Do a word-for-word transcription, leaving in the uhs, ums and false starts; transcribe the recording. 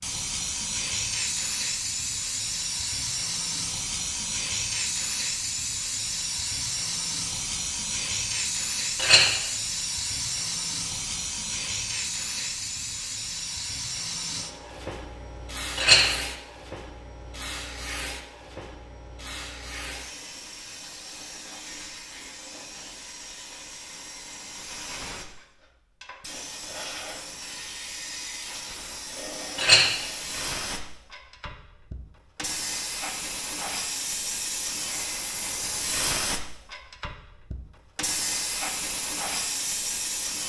(no speech)